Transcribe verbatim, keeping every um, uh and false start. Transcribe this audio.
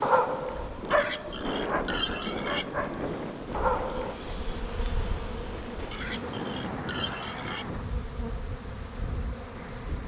(no speech)